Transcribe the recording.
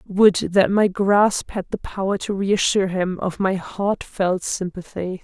Would that my grasp had the power to reassure him of my heartfelt sympathy.